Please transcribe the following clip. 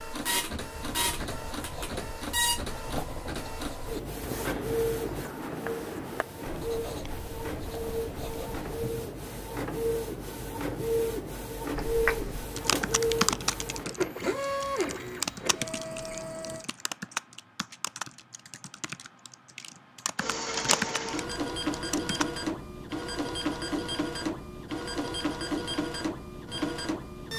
(no speech)